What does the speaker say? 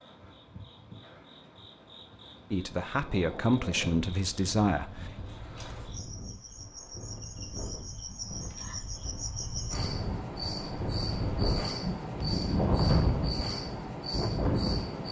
To the happy accomplishment of his desire.